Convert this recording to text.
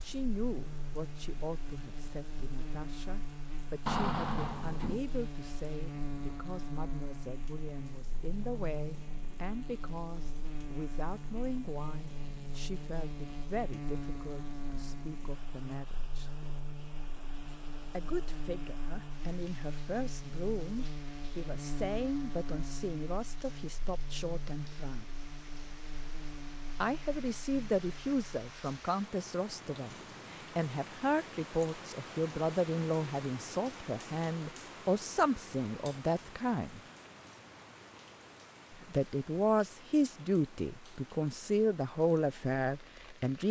She knew what she ought to have said to Natásha, but she had been unable to say it because Mademoiselle Bourienne was in the way and because, without knowing why, she felt it very difficult to speak of the marriage. "A good figure, and in her first brougham..." he was saying, but on seeing Rostóv he stopped short and frowned. "I have received a refusal from Countess Rostóva and have heard reports of your brother-in-law having sought her hand or something of that kind." That it was his duty to conceal the whole affair and